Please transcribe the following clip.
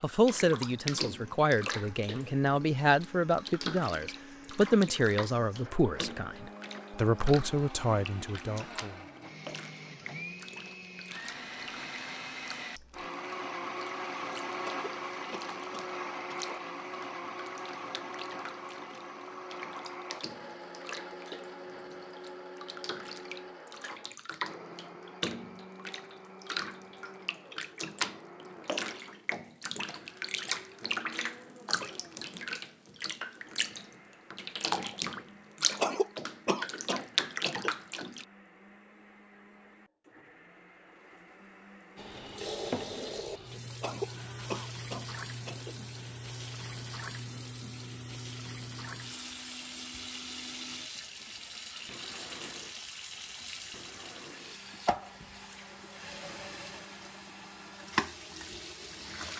A full set of the utensils required for the game can now be had for about $50, but the materials are of the poorest kind. The reporter retired into a dark hall.